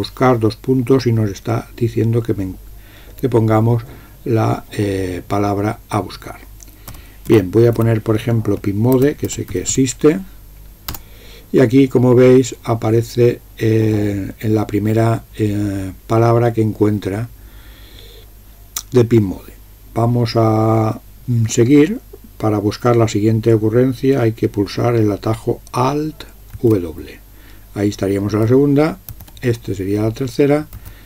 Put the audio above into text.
buscar 2 puntos y nos está diciendo que pongamos la palabra a buscar. Bien, voy a poner por ejemplo Pinmode, que sé que existe, y aquí como veis aparece en la primera palabra que encuentra de Pinmode. Vamos a seguir. Para buscar la siguiente ocurrencia hay que pulsar el atajo Alt W. Ahí estaríamos a la segunda, este sería la tercera